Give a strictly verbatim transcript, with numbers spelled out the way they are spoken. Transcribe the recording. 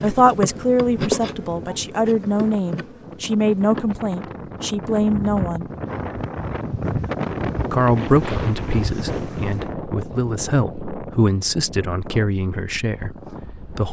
Her thought was clearly perceptible, but she uttered no name, she made no complaint, she blamed no one. Carl broke it into pieces, and, with Lilith's help, who insisted on carrying her share, the